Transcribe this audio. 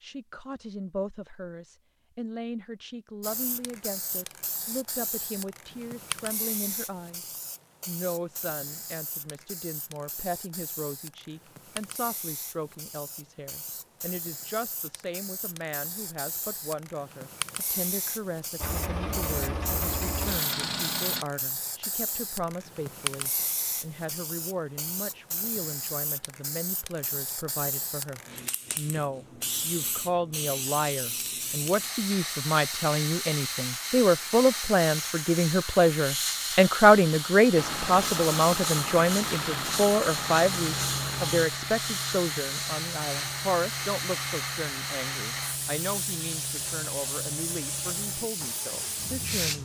She caught it in both of hers, and laying her cheek lovingly against it, looked up at him with tears trembling in her eyes. "No, son," answered Mr. Dinsmore, patting his rosy cheek and softly stroking Elsie's hair. "And it is just the same with a man who has but one daughter." A tender caress accompanied the words, and was returned with equal ardor. She kept her promise faithfully, and had her reward in much real enjoyment of the many pleasures provided for her. "No, you've called me a liar, and what's the use of my telling you anything?" They were full of plans for giving her pleasure, and crowding the greatest possible amount of enjoyment into 4 or 5 weeks of their expected sojourn on the island. "Horace, don't look so stern and angry. I know he means to turn over a new leaf, for he told me so." The journey